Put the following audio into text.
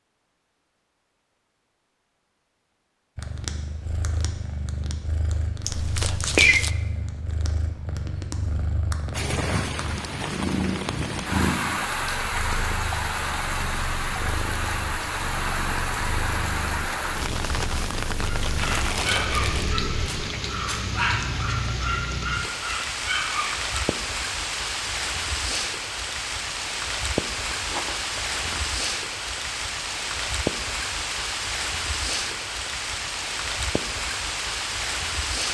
(no speech)